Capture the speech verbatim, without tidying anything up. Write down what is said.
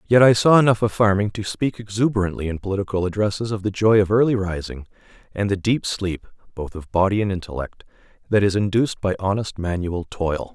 Yet I saw enough of farming to speak exuberantly in political addresses of the joy of early rising and the deep sleep, both of body and intellect, that is induced by honest manual toil.